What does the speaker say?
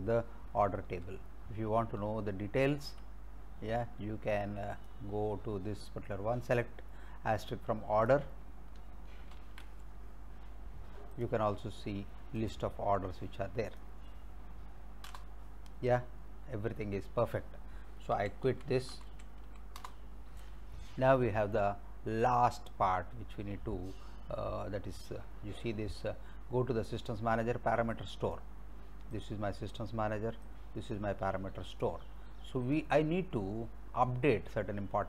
the order table. If you want to know the details, yeah, you can go to this particular one, select asterisk from order. You can also see list of orders which are there. Yeah, everything is perfect. So I quit this. Now we have the last part which we need to that is you see this go to the systems manager, parameter store. This is my systems manager, this is my parameter store. So I need to update certain important